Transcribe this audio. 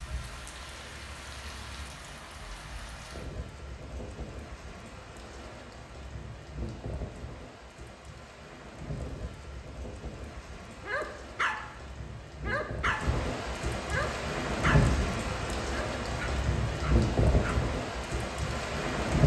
(no speech)